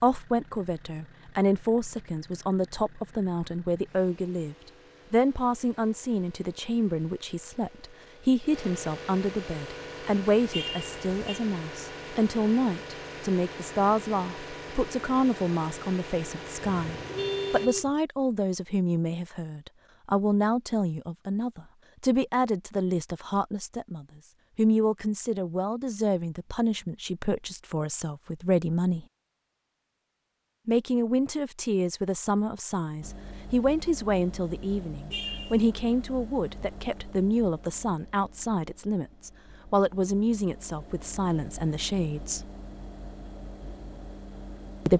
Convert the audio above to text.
Off went Corvetto, and in 4 seconds was on the top of the mountain where the ogre lived. Then, passing unseen into the chamber in which he slept, he hid himself under the bed, and waited as still as a mouse, until night, to make the stars laugh, puts a carnival mask on the face of the sky. But beside all those of whom you may have heard, I will now tell you of another, to be added to the list of heartless stepmothers, whom you will consider well deserving the punishment she purchased for herself with ready money. Making a winter of tears with a summer of sighs, he went his way until the evening, when he came to a wood that kept the mule of the sun outside its limits, while it was amusing itself with silence and the shades. The